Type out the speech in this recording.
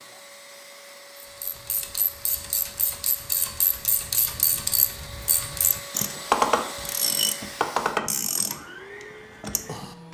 (no speech)